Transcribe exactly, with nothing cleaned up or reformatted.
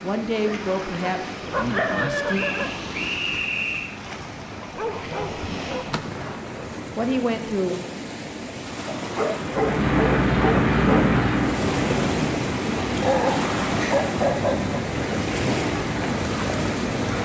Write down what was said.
One day we go perhaps on the, on the street. What he went through.